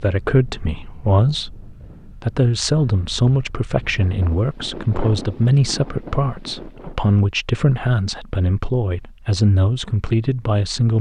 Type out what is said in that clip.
that occurred to me was that there is seldom so much perfection in works composed of many separate parts, upon which different hands had been employed, as in those completed by a single